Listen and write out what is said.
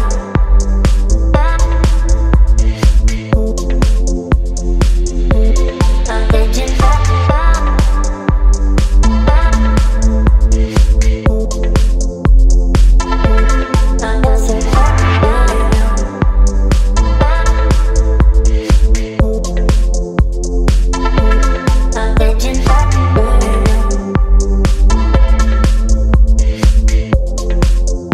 (no speech)